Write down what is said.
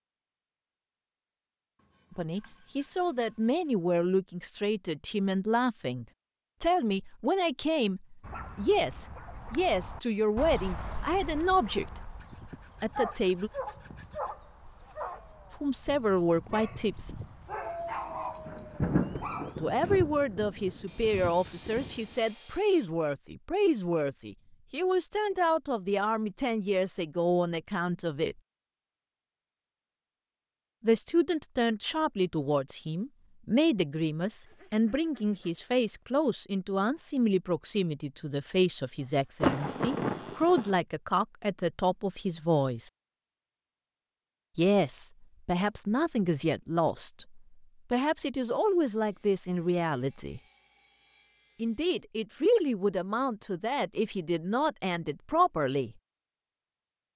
he saw that many were looking straight at him and laughing. "Tell me, when I came, yes, to your wedding, I had an object at the table, whom several were quite tipsy." To every word of his superior officers, he said, "Praiseworthy, praiseworthy. He was turned out of the army 10 years ago on account of it." The student turned sharply towards him, made a grimace, and bringing his face close into unseemly proximity to the face of His Excellency, crowed like a cock at the top of his voice. "Yes, perhaps nothing is yet lost. Perhaps it is always like this in reality. Indeed, it really would amount to that if he did not end it properly."